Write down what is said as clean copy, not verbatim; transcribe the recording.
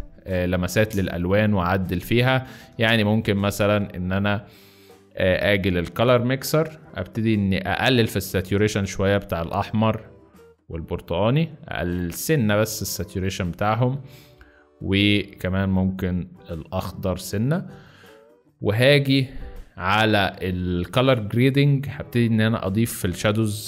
لمسات للالوان واعدل فيها. يعني ممكن مثلا ان انا اجي للكالر ميكسر، ابتدي اني اقلل في الساتوريشن شويه بتاع الاحمر والبرتقاني، اقلل سنه بس الساتوريشن بتاعهم، وكمان ممكن الاخضر سنه. وهاجي على الكالر جريدنج، هبتدي ان انا اضيف في الشادوز